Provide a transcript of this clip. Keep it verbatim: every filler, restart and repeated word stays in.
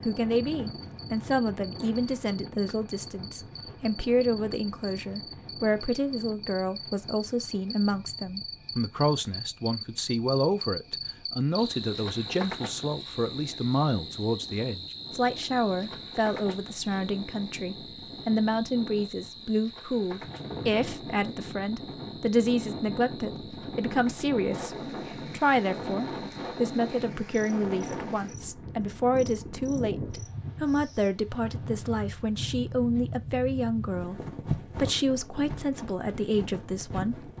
Who can they be? And some of them even descended a little distance, and peered over the enclosure, where a pretty little girl was also seen amongst them. From the crow's nest one could see well over it, and noted that there was a gentle slope for at least a mile towards the edge. A slight shower fell over the surrounding country, and the mountain breezes blew cool. "If," added the friend, "the disease is neglected, it becomes serious. Try, therefore, this method of procuring relief at once, and before it is too late." Her mother departed this life when she only a very young girl, but she was quite sensible at the age of this one.